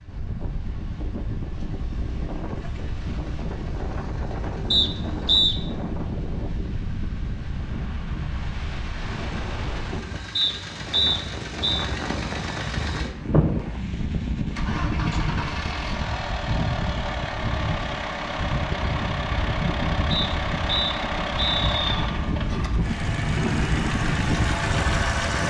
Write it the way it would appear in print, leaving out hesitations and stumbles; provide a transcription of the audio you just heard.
(no speech)